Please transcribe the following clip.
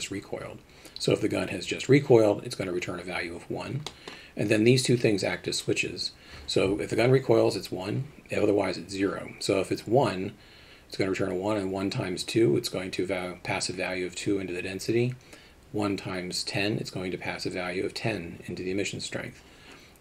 recoiled. So if the gun has just recoiled, it's going to return a value of 1. And then these two things act as switches. So if the gun recoils, it's 1. Otherwise, it's 0. So if it's 1, it's going to return a 1. And 1 times 2, it's going to pass a value of 2 into the density. 1 times 10, it's going to pass a value of 10 into the emission strength.